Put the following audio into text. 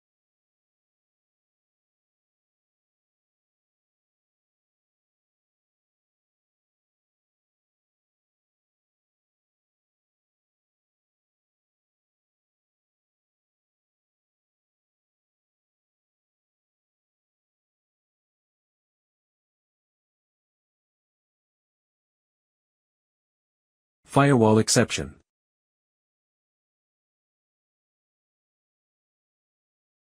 Firewall exception.